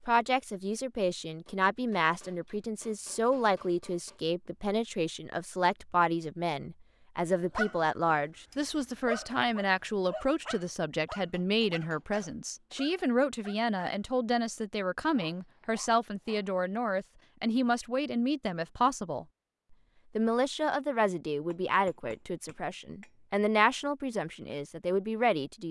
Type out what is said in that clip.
Projects of usurpation cannot be masked under pretenses so likely to escape the penetration of select bodies of men, as of the people at large. This was the first time an actual approach to the subject had been made in her presence. She even wrote to Vienna and told Dennis that they were coming, herself and Theodora North, and he must wait and meet them if possible. The militia of the residue would be adequate to its suppression, and the national presumption is that they would be ready to do